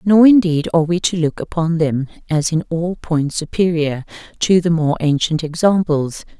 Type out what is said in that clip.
Nor indeed are we to look upon them as in all points superior to the more ancient examples,